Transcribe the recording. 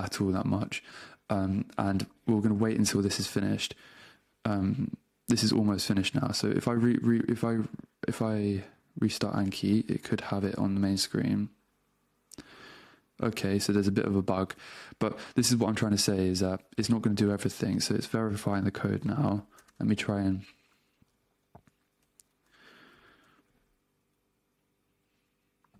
at all that much. And we're going to wait until this is finished. This is almost finished now. So if I restart Anki, it could have it on the main screen. Okay, so there's a bit of a bug, but this is what I'm trying to say, is that it's not going to do everything. So it's verifying the code now. Let me try and...